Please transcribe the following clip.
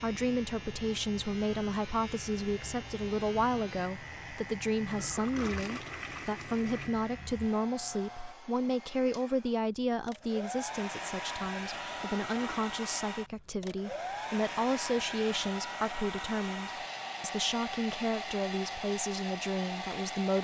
Our dream interpretations were made on the hypotheses we accepted a little while ago, that the dream has some meaning, that from the hypnotic to the normal sleep, one may carry over the idea of the existence at such times of an unconscious psychic activity, and that all associations are predetermined. It's the shocking character of these places in the dream that was the motive